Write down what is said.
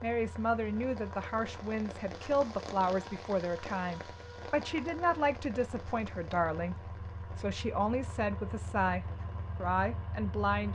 Mary's mother knew that the harsh winds had killed the flowers before their time, but she did not like to disappoint her darling, so she only said with a sigh, "Dry and blind